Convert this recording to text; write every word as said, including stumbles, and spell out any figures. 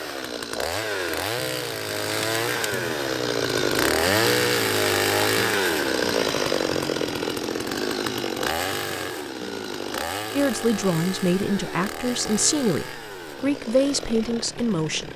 Beardsley drawings made into actors and scenery, Greek vase paintings in motion.